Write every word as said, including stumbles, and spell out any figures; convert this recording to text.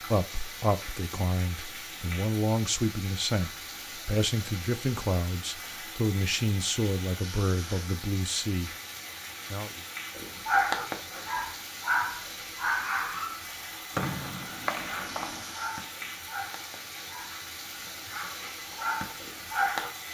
Up, up they climbed, in one long sweeping ascent, passing through drifting clouds, till the machine soared like a bird above the blue sea. Now,